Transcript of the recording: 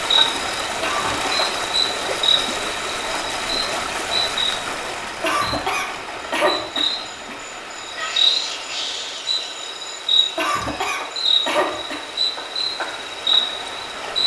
(no speech)